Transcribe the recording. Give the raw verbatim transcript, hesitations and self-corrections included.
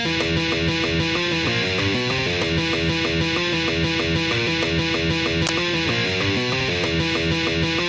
(no speech)